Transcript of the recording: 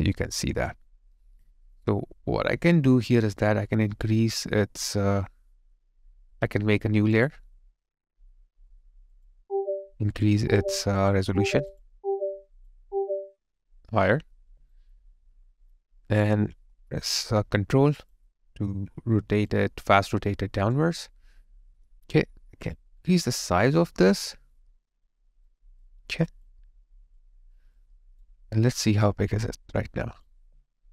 You can see that. So what I can do here is that I can increase its, I can make a new layer, increase its resolution higher, and press Control to rotate it, fast rotate it downwards. Okay, I can increase the size of this. Okay, and let's see how big is it right now.